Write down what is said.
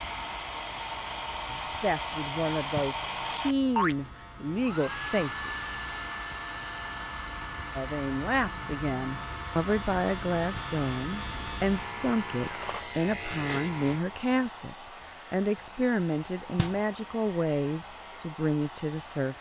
Best with one of those keen, legal faces. Elaine laughed again, covered by a glass dome, and sunk it in a pond near her castle, and experimented in magical ways to bring it to the surface.